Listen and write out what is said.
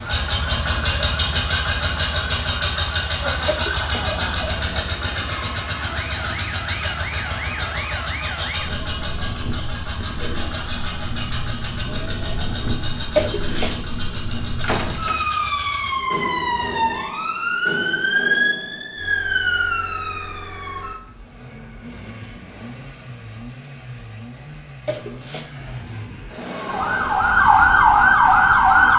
(no speech)